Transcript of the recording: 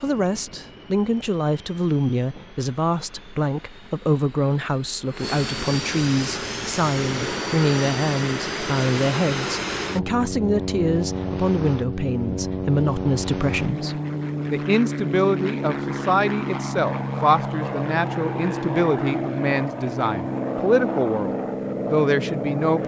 For the rest, Lincolnshire life to Volumnia is a vast blank of overgrown house looking out upon trees, sighing, wringing their hands, bowing their heads, and casting their tears upon the window panes in monotonous depressions. The instability of society itself fosters the natural instability of man's desire. Political world, though there should be no